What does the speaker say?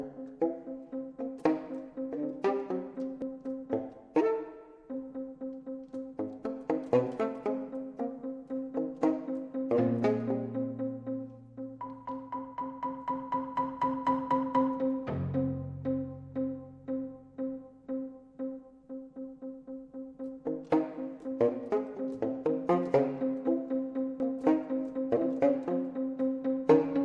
(no speech)